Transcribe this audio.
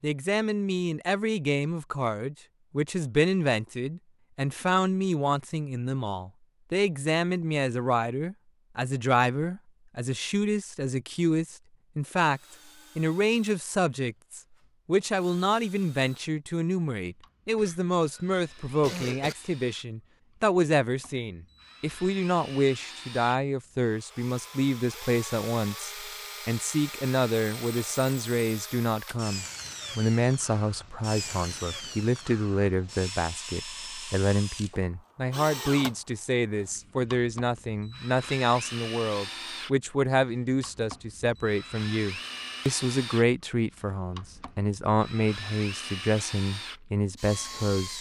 They examined me in every game of cards which has been invented, and found me wanting in them all. They examined me as a rider, as a driver, as a shootist, as a cueist, in fact, in a range of subjects which I will not even venture to enumerate. It was the most mirth-provoking exhibition that was ever seen. If we do not wish to die of thirst, we must leave this place at once, and seek another where the sun's rays do not come. When the man saw how surprised Hans looked, he lifted the lid of the basket and let him peep in. My heart bleeds to say this, for there is nothing else in the world which would have induced us to separate from you. This was a great treat for Hans, and his aunt made haste to dress him in his best clothes.